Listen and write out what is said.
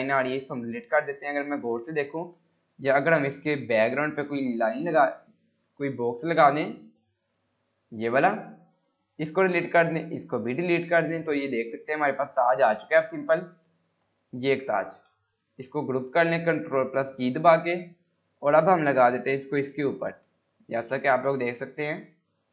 Line आ रही है इसको हम डिलीट कर देते हैं। अगर मैं गौर से देखूं या अगर हम इसके बैकग्राउंड पे कोई लाइन लगा, कोई बॉक्स लगा दें, ये वाला, इसको डिलीट कर दें, इसको भी डिलीट कर दें, तो ये देख सकते हैं हमारे पास ताज आ चुका है। अब सिंपल ये एक ताज, इसको ग्रुप कर लें Ctrl+ की दबा के, और अब हम लगा देते हैं इसको इसके ऊपर, जैसा कि आप लोग देख सकते हैं